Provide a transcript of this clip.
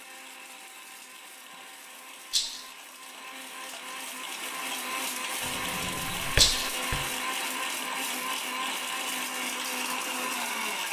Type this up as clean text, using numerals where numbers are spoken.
(no speech)